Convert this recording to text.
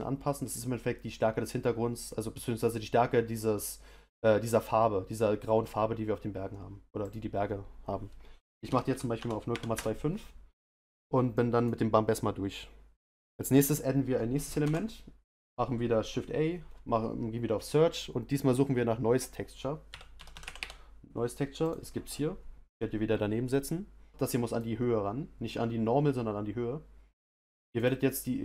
anpassen. Das ist im Endeffekt die Stärke des Hintergrunds, also beziehungsweise die Stärke dieser Farbe, dieser grauen Farbe, die wir auf den Bergen haben. Oder die Berge haben. Ich mache die jetzt zum Beispiel mal auf 0,25 und bin dann mit dem Bump erstmal durch. Als nächstes adden wir ein nächstes Element, machen wieder Shift A, gehen wieder auf Search und diesmal suchen wir nach Noise Texture. Noise Texture, es gibt es hier. Werdet ihr wieder daneben setzen. Das hier muss an die Höhe ran. Nicht an die Normal, sondern an die Höhe. Ihr werdet jetzt die